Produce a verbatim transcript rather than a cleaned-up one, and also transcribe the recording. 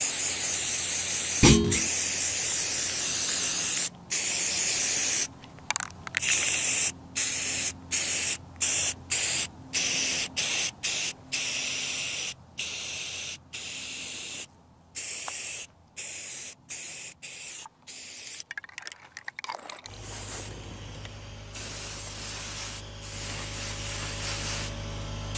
(no speech)